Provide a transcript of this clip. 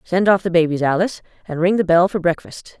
Send off the babies, Alice, and ring the bell for breakfast.